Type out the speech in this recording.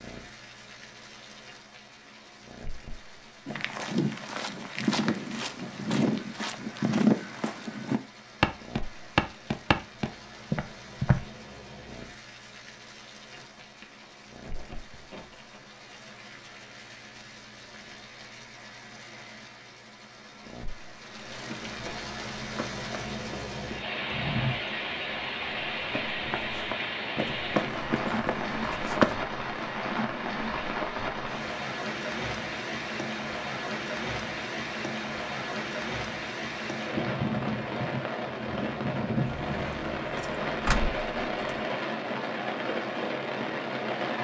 (no speech)